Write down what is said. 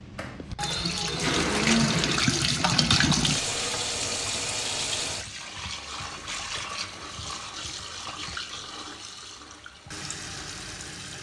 (no speech)